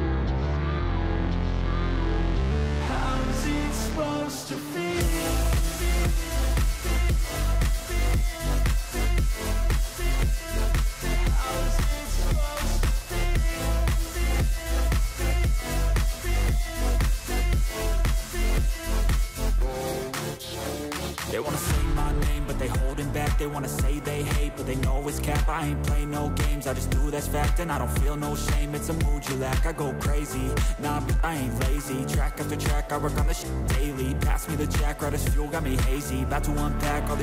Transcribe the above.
How's it supposed to feel? They wanna say my name, but they holding back. They wanna say they hate, but they know it's cap. I ain't play no games, I just do that's fact. And I don't feel no shame, it's a mood you lack. I go crazy, nah, but I ain't lazy. Track after track, I work on this shit daily. Pass me the jack, right as fuel, got me hazy. About to unpack all